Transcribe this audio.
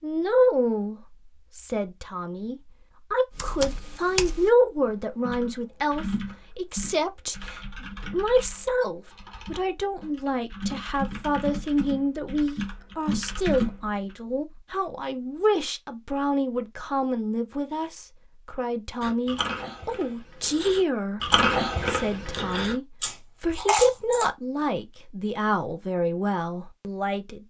No, said Tommy. I could find no word that rhymes with elf except myself. But I don't like to have Father thinking that we are still idle. How I wish a brownie would come and live with us, cried Tommy. Oh dear, said Tommy, for he did not like the owl very well. Delighted